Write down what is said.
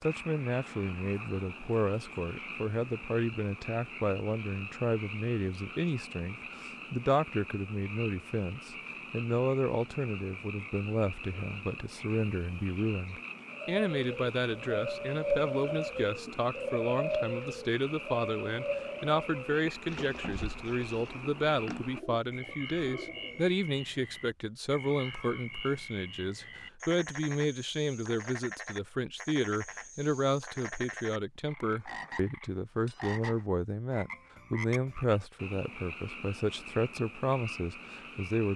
Such men naturally made but a poor escort, for had the party been attacked by a lumbering tribe of natives of any strength, the doctor could have made no defense, and no other alternative would have been left to him but to surrender and be ruined. Animated by that address, Anna Pavlovna's guests talked for a long time of the state of the fatherland, and offered various conjectures as to the result of the battle to be fought in a few days. That evening she expected several important personages who had to be made ashamed of their visits to the French theater and aroused to a patriotic temper to the first woman or boy they met, whom they impressed for that purpose by such threats or promises as they were